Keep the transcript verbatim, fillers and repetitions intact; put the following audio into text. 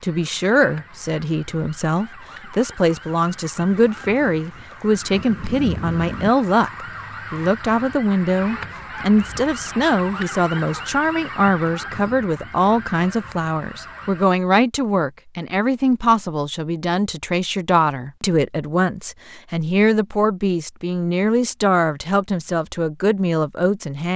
"To be sure," said he to himself, "this place belongs to some good fairy who has taken pity on my ill luck." He looked out of the window, and instead of snow, he saw the most charming arbors covered with all kinds of flowers. "We're going right to work, and everything possible shall be done to trace your daughter to it at once." And here the poor beast, being nearly starved, helped himself to a good meal of oats and ham.